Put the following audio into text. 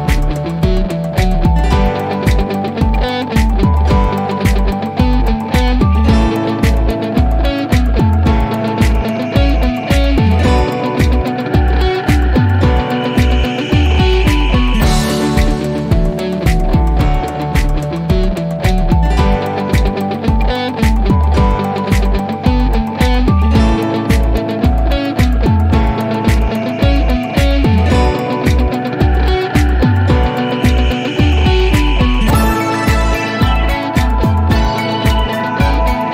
(no speech)